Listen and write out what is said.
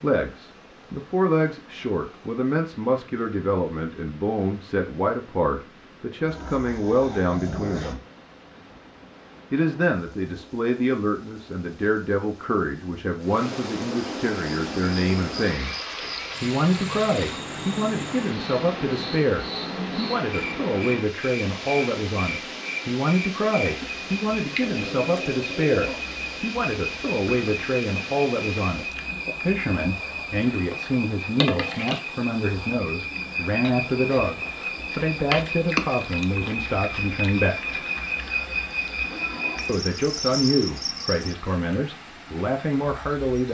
Legs. The forelegs short, with immense muscular development and bone set wide apart, the chest coming well down between them. It is then that they display the alertness and the daredevil courage which have won for the English Terriers their name and fame. He wanted to cry. He wanted to give himself up to despair. He wanted to throw away the tray and all that was on it. He wanted to cry. He wanted to give himself up to despair. He wanted to throw away the tray and all that was on it. Fisherman, angry at seeing his meal snatched from under his nose, ran after the dog, but a bad fit of coughing made him stop and turn back. "Oh, the joke's on you," cried his tormentors, laughing more heartily than